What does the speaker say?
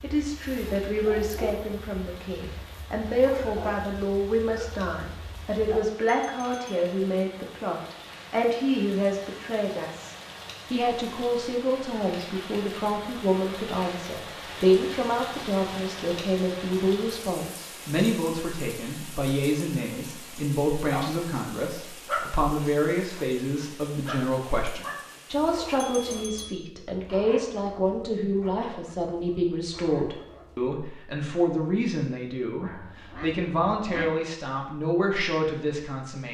It is true that we were escaping from the king, and therefore by the law we must die. But it was Blackheart here who made the plot, and he who has betrayed us." He had to call several times before the frightened woman could answer. Then from out the darkness there came a feeble response. Many votes were taken, by yeas and nays, in both branches of Congress, upon the various phases of the general question. Charles struggled to his feet and gazed like one to whom life has suddenly been restored. And for the reason they do, they can voluntarily stop nowhere short of this consummation.